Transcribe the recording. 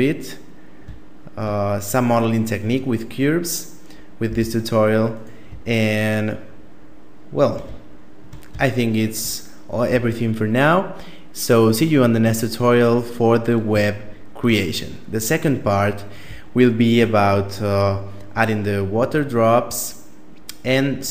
bit some modeling technique with curves with this tutorial, and well, I think it's everything for now. So see you on the next tutorial for the web creation. The second part will be about adding the water drops and